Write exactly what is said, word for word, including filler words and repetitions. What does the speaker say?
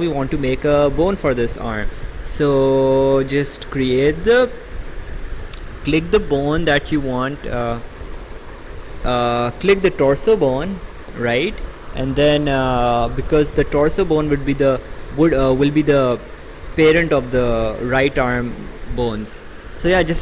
We want to make a bone for this arm, so just create the click the bone that you want, uh, uh, click the torso bone, right? And then uh, because the torso bone would be the would uh, will be the parent of the right arm bones, so yeah, just